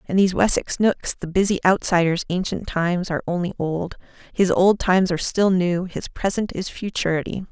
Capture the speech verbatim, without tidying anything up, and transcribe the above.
And these Wessex nooks, the busy outsider's ancient times are only old. His old times are still new, his present is futurity.